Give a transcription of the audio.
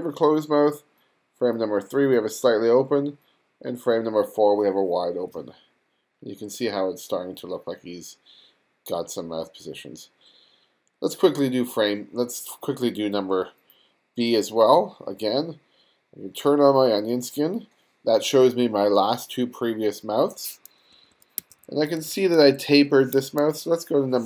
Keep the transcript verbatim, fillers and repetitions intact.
We have a closed mouth. Frame number three, we have a slightly open. And frame number four, we have a wide open. You can see how it's starting to look like he's got some mouth positions. Let's quickly do frame. Let's quickly do number B as well. Again, I can turn on my onion skin. That shows me my last two previous mouths. And I can see that I tapered this mouth, so let's go to number